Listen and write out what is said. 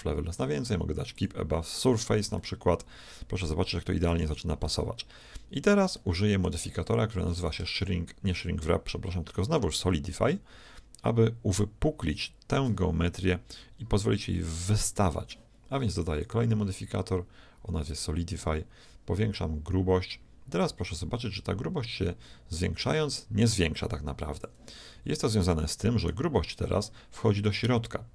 flavorless na więcej, mogę dać keep above surface na przykład. Proszę zobaczyć, jak to idealnie zaczyna pasować. I teraz użyję modyfikatora, który nazywa się nie shrink wrap, przepraszam, tylko znowu solidify, aby uwypuklić tę geometrię i pozwolić jej wystawać. A więc dodaję kolejny modyfikator o nazwie solidify, powiększam grubość. Teraz proszę zobaczyć, że ta grubość się zwiększając nie zwiększa tak naprawdę. Jest to związane z tym, że grubość teraz wchodzi do środka.